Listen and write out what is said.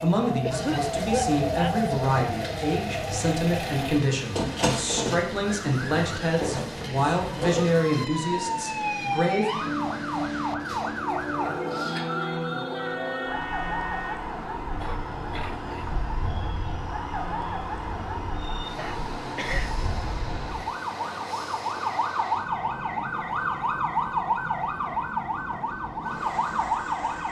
Among these is to be seen every variety of age, sentiment, and condition. Striplings and blenched heads, wild, visionary enthusiasts, grave,